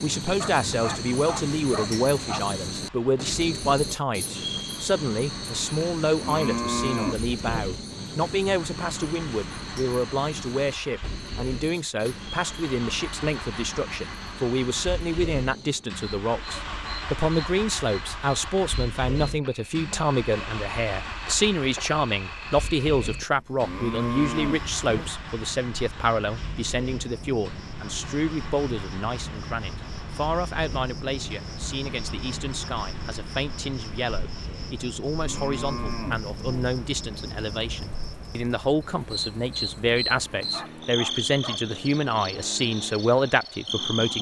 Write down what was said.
We supposed ourselves to be well to leeward of the Whalefish Islands, but were deceived by the tides. Suddenly, a small low islet was seen on the lee bow. Not being able to pass to windward, we were obliged to wear ship, and in doing so, passed within the ship's length of destruction, for we were certainly within that distance of the rocks. Upon the green slopes, our sportsmen found nothing but a few ptarmigan and a hare. The scenery is charming, lofty hills of trap rock with unusually rich slopes for the 70th parallel descending to the fjord, and strewed with boulders of gneiss and granite. Far off outline of glacier, seen against the eastern sky, has a faint tinge of yellow. It is almost horizontal and of unknown distance and elevation. Within the whole compass of nature's varied aspects, there is presented to the human eye a scene so well adapted for promoting